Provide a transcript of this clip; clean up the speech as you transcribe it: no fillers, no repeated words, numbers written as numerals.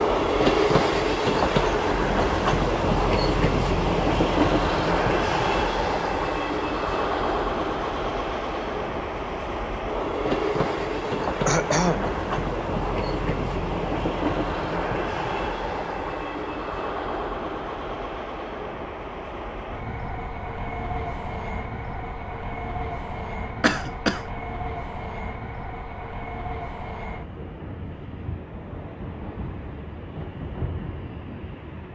(no speech)